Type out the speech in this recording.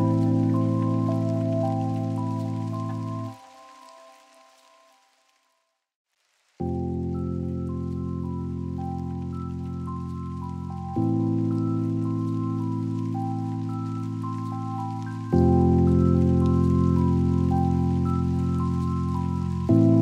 (no speech)